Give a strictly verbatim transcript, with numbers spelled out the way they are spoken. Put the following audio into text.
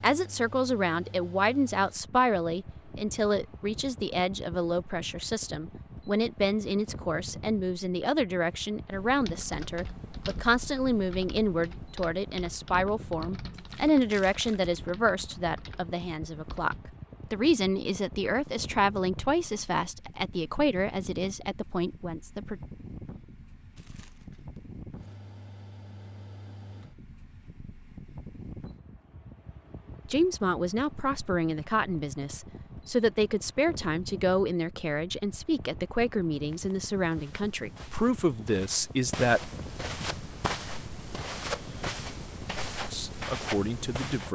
As it circles around, it widens out spirally until it reaches the edge of a low-pressure system, when it bends in its course and moves in the other direction and around this center, but constantly moving inward toward it in a spiral form and in a direction that is reversed to that of the hands of a clock. The reason is that the Earth is traveling twice as fast at the equator as it is at the point whence the James Mott was now prospering in the cotton business, so that they could spare time to go in their carriage and speak at the Quaker meetings in the surrounding country. Proof of this is that, according to the